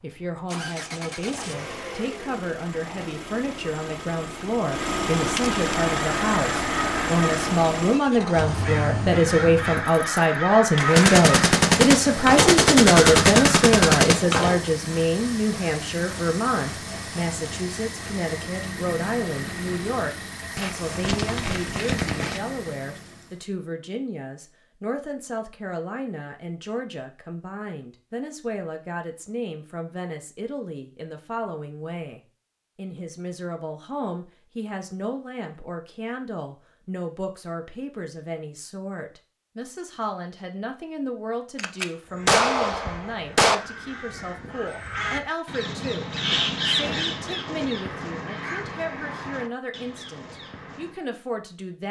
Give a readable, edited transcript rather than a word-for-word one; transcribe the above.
If your home has no basement, take cover under heavy furniture on the ground floor in the center part of the house, or in a small room on the ground floor that is away from outside walls and windows. It is surprising to know that Venezuela is as large as Maine, New Hampshire, Vermont, Massachusetts, Connecticut, Rhode Island, New York, Pennsylvania, New Jersey, Delaware, the 2 Virginias, North and South Carolina, and Georgia combined. Venezuela got its name from Venice, Italy, in the following way. In his miserable home, he has no lamp or candle, no books or papers of any sort. Mrs. Holland had nothing in the world to do from morning until night but to keep herself cool. And Alfred, too. Sadie, take Minnie with you. I can't have her here another instant. You can afford to do that.